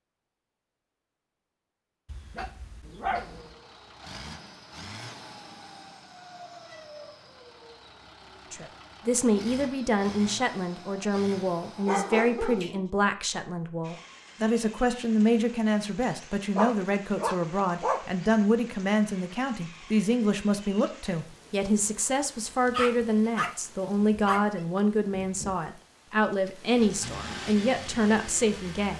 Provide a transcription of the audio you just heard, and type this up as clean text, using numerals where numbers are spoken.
This may either be done in Shetland or German wool, and is very pretty in black Shetland wool. That is a question the Major can answer best, but you know the Redcoats are abroad, and Dunwoody commands in the county. These English must be looked to. Yet his success was far greater than Nat's, though only God and one good man saw it, outlive any storm, and yet turn up safe and gay.